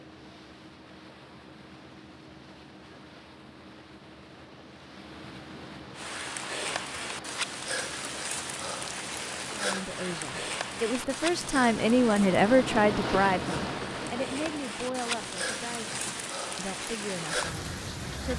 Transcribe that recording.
It was the first time anyone had ever tried to bribe me, and it made me boil up like the guys don't figure enough on it. So